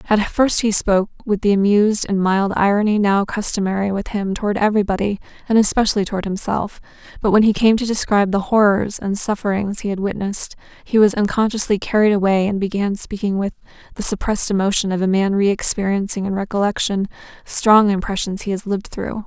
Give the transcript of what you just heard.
At first he spoke with the amused and mild irony now customary with him toward everybody, and especially toward himself, but when he came to describe the horrors and sufferings he had witnessed, he was unconsciously carried away and began speaking with the suppressed emotion of a man re-experiencing in recollection strong impressions he has lived through.